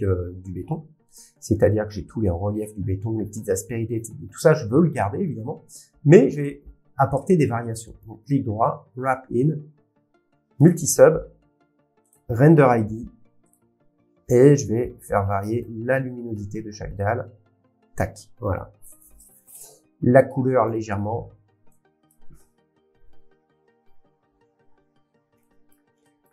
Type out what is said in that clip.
du béton. C'est-à-dire que j'ai tous les reliefs du béton, les petites aspérités, tout ça, je veux le garder évidemment, mais je vais apporter des variations. Donc clic droit, Wrap In, Multisub, Render ID, et je vais faire varier la luminosité de chaque dalle. Tac, voilà. La couleur légèrement.